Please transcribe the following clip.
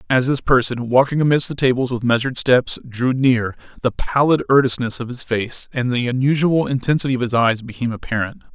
As this person, walking amidst the tables with measured steps, drew near, the pallid earnestness of his face and the unusual intensity of his eyes became apparent.